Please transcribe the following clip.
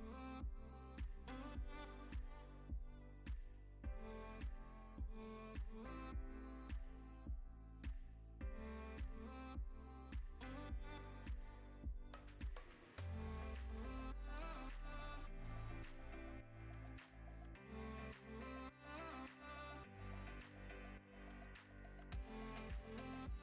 (no speech)